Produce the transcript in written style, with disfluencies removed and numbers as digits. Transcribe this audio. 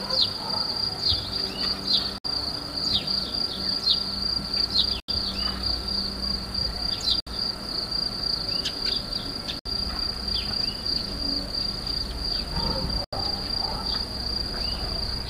(no speech)